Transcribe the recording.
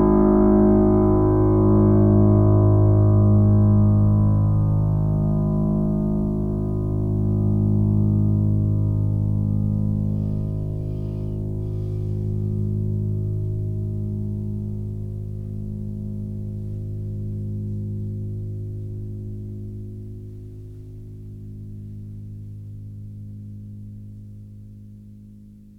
(no speech)